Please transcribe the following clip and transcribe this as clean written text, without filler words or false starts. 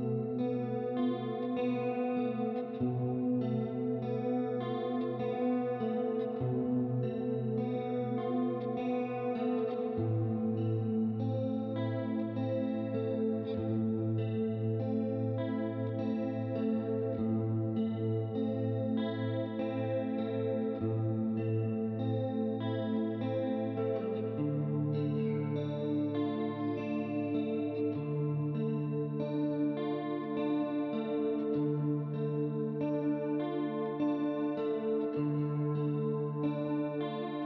(no speech)